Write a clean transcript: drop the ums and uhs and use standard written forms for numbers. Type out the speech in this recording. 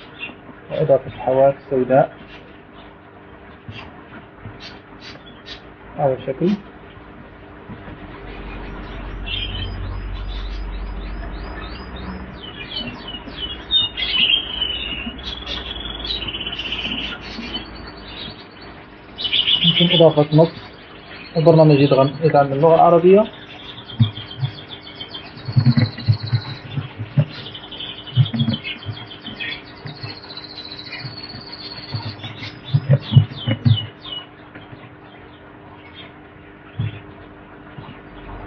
وإضافة حواف سوداء هذا الشكل. يمكن إضافة نص وبرنامج يدعم اللغة العربية.